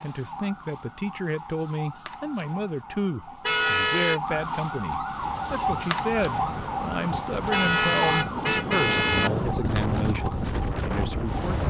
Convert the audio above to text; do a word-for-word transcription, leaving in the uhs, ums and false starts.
and to think that the teacher had told me, and my mother too, to beware of bad company. That's what she said. I'm stubborn and proud. First, it's examinations. Finish the report,